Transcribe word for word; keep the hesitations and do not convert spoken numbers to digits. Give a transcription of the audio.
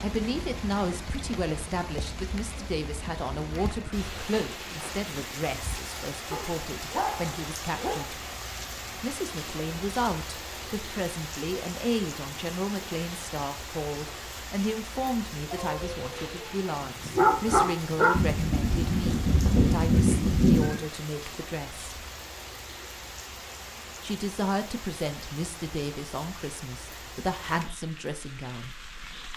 I believe it now is pretty well established that Mister Davis had on a waterproof cloak instead of a dress, as first reported, when he was captured. Missus Maclean was out, but presently an aide on General Maclean's staff called, and informed me that I was wanted at Willard's. Miss Ringold recommended me, and I received the order to make the dress. She desired to present Mister Davis on Christmas with a handsome dressing gown.